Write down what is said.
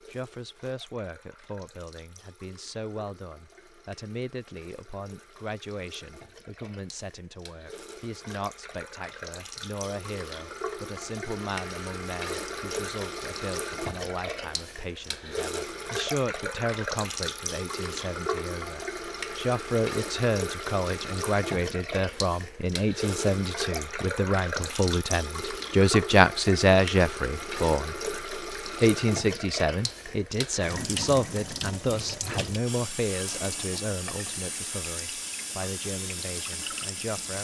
Joffre's first work at fort building had been so well done that immediately upon graduation the government set him to work. He is not spectacular nor a hero, but a simple man among men whose results are built upon a lifetime of patient endeavour. The short but terrible conflict of 1870 over, Joffre returned to college and graduated therefrom in 1872 with the rank of full lieutenant. Joseph Jacques Césaire Geoffroy, born. 1867. It did so. He solved it and thus had no more fears as to his own ultimate recovery by the German invasion, and Joffre